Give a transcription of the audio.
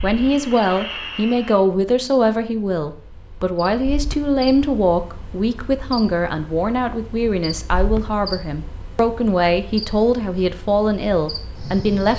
When he is well, he may go whithersoever he will. But while he is too lame to walk, weak with hunger, and worn out with weariness, I will harbour him." In a broken way he told how he had fallen ill, and been left